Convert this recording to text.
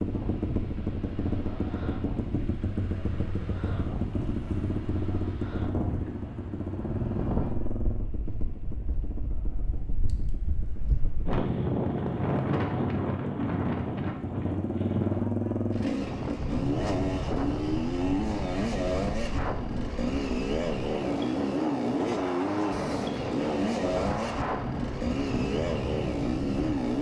(no speech)